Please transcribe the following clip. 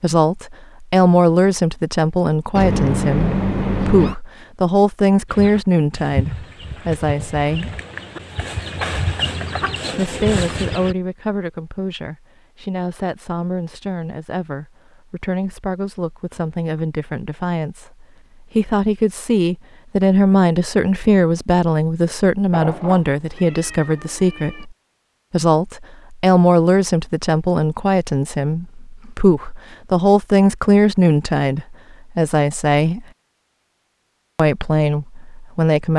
Result, Aylmore lures him to the temple and quietens him. Pooh, the whole thing's clear as noontide, as I say. Miss Stalis had already recovered her composure. She now sat somber and stern as ever, returning Spargo's look with something of indifferent defiance. He thought he could see that in her mind a certain fear was battling with a certain amount of wonder that he had discovered the secret. Result, Aylmore lures him to the temple and quietens him. Pooh, the whole thing's clear as noontide, as I say. Quite plain. When they come